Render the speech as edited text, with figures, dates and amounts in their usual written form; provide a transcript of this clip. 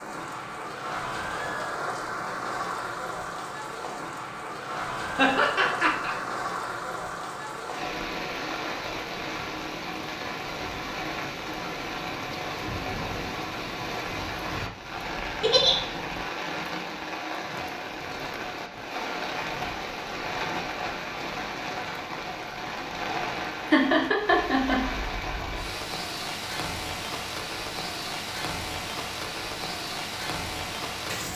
(no speech)